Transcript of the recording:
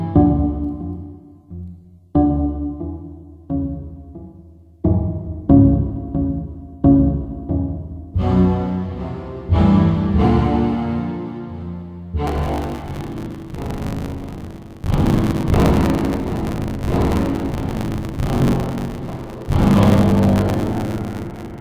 (no speech)